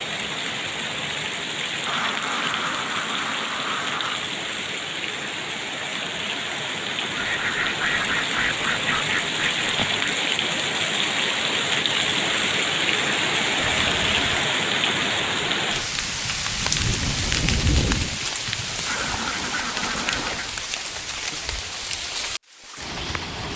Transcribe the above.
(no speech)